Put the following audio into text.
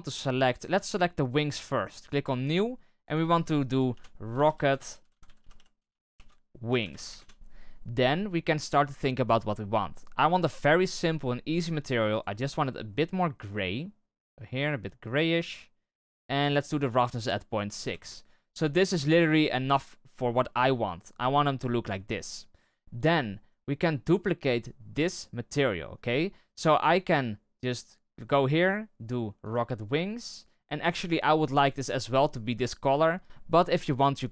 to select, let's select the wings first. Click on new, and we want to do rocket wings. Then we can start to think about what we want. I want a very simple and easy material. I just want it a bit more gray. So here, a bit grayish. And let's do the roughness at 0.6. So this is literally enough for what I want. I want them to look like this. Then we can duplicate this material, okay? So I can just go here, do rocket wings. And actually I would like this as well to be this color. But if you want, you